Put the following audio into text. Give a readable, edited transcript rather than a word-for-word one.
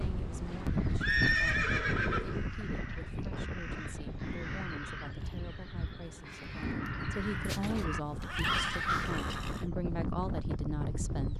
It's more urgent they repeated with fresh urgency their warnings about the terrible high prices of wine, till he could only resolve to keep a strict account and bring back all that he did not expend.